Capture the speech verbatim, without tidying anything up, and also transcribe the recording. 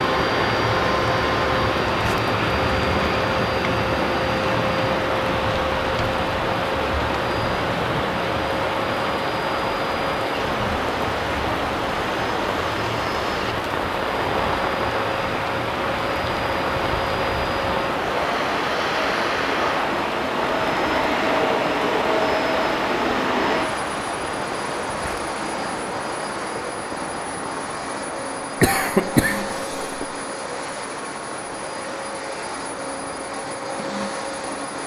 (no speech)